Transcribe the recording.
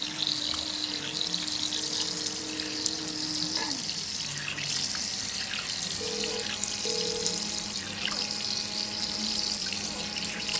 (no speech)